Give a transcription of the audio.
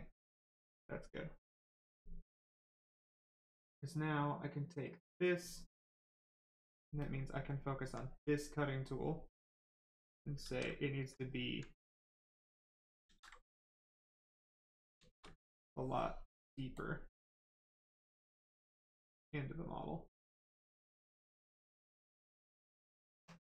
That's good. Because now I can take this, and that means I can focus on this cutting tool and say it needs to be a lot deeper into the model.